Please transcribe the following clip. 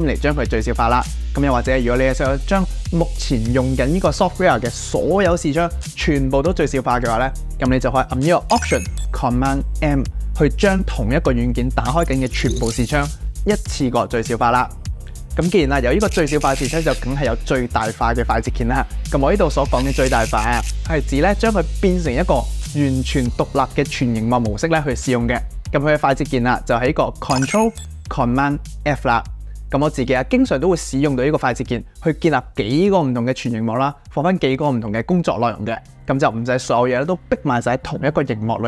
嚟將佢最小化啦。咁又或者如果你係想將目前用緊呢個 software 嘅所有視窗全部都最小化嘅話咧，咁你就可以按呢個 Option Command M 去將同一個軟件打開緊嘅全部視窗一次過最小化啦。咁既然啦，有呢個最小化視窗就梗係有最大化嘅快捷鍵啦。咁我呢度所講嘅最大化啊，係指咧將佢變成一個完全獨立嘅全螢幕模式咧去使用嘅。咁佢嘅快捷鍵啦，就係呢個 Control Command F 啦。咁我自己啊，經常都會使用到呢個快捷鍵去建立幾個唔同嘅全螢幕啦，放翻幾個唔同嘅工作內容嘅，咁就唔使所有嘢都逼埋晒同一個螢幕裏。